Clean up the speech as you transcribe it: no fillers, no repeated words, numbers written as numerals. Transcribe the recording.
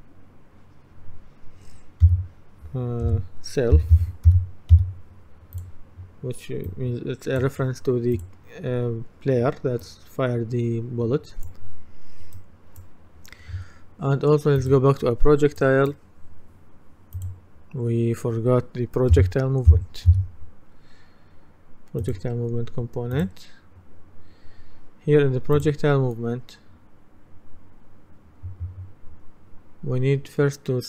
self, which means it's a reference to the player that's fired the bullet. And also let's go back to our projectile. We forgot the projectile movement component. Here in the projectile movement, we need first to